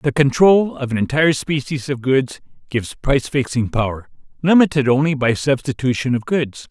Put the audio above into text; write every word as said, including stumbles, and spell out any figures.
The control of an entire species of goods gives price-fixing power, limited only by substitution of goods.